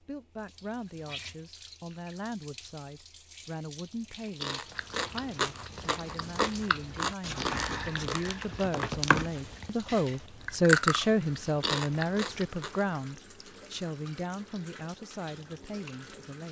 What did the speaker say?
Built back round the archers, on their landward side, ran a wooden paling, high enough to hide a man kneeling behind it from the view of the bergs on the lake, the whole so as to show himself on the narrow strip of ground shelving down from the outer side of the paling to the lake.